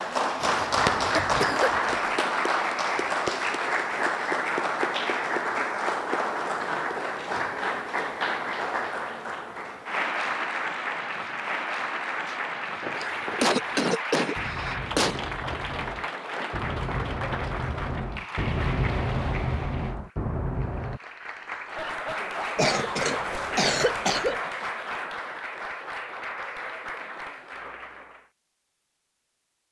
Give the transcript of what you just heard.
(no speech)